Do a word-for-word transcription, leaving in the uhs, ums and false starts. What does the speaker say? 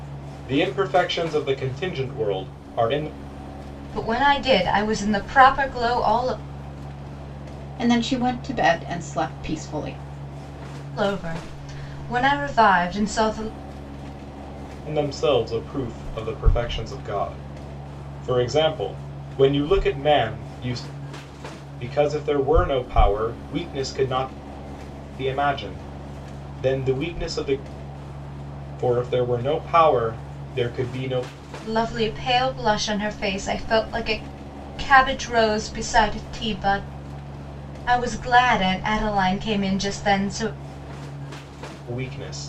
The imperfections of the contingent world are in... But when I did, I was in the proper glow all of... And then she went to bed and slept peacefully. Over. When I revived and saw the... in themselves a proof of the perfections of God. For example, when you look at man, you... because if there were no power, weakness could not be imagined. Then the weakness of the... For if there were no power, there could be no... Lovely pale blush on her face, I felt like a cabbage rose beside a tea bud. I was glad Aunt Adeline came in just then, so... Weakness.